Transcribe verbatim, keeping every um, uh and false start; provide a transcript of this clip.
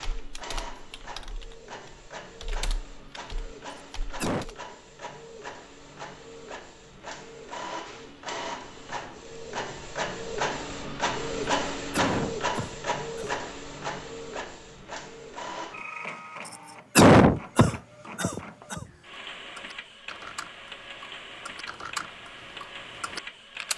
(no speech)